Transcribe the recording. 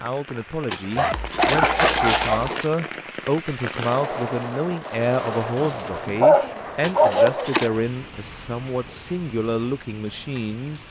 out an apology when Actualcaster opened his mouth with a knowing air of a horse jockey and adjusted therein a somewhat singular-looking machine